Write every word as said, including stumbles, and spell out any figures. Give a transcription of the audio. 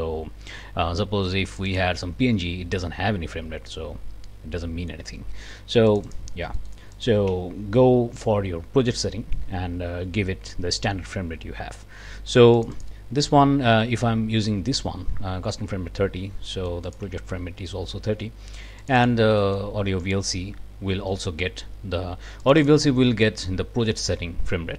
So uh, suppose if we had some P N G, it doesn't have any framelet, so it doesn't mean anything. So yeah, so go for your project setting and uh, give it the standard framelet you have. So this one, uh, if I'm using this one, uh, custom framelet thirty, so the project framelet is also thirty, and uh, audio V L C will also get the audio V L C will get the project setting framelet.